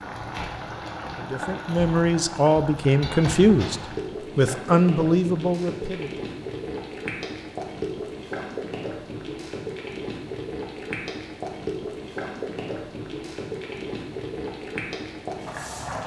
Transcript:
The different memories all became confused with unbelievable rapidity.